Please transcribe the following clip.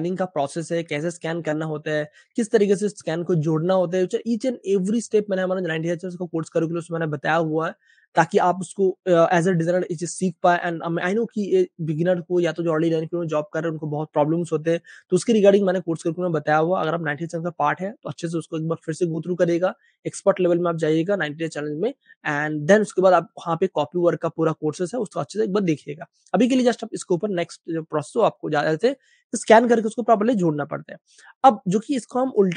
Scanning का process है, कैसे स्कैन करना होता है, किस तरीके से स्कैन को जोड़ना होता है, ईच एंड एवरी स्टेप मैंने हमारा 90 HRs को कोर्स करिकुलम में मैंने बताया हुआ है, ताकि आप उसको एज अ डिजाइनर ये चीज सीख पाए। एंड आई नो कि ये बिगिनर को या तो जो ऑलरेडी डिजाइन जॉब कर रहे हैं उनको बहुत प्रॉब्लम्स होते हैं, तो उसके रिगार्डिंग मैंने कोर्स करिकुलम में बताया हुआ। अगर आप 90 HRs का पार्ट है तो अच्छे से उसको एक बार फिर से गो थ्रू करिएगा, एक्सपर्ट लेवल में आप जाइएगा 90 डेज चैलेंज में, एंड देन उसके बाद आप वहाँ पे कॉपी वर्क का पूरा कोर्सेस है उसको अच्छे से एक बार देखिएगा। अभी के लिए जस्ट आप इसके ऊपर नेक्स्ट जो प्रोसेस आपको ज्यादा से स्कैन करके उसको प्रॉपर्ली जोड़ना पड़ता है। अब जो कि इसको हम उल्टा